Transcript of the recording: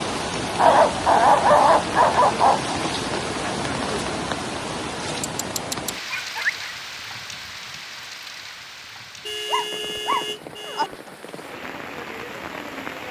(no speech)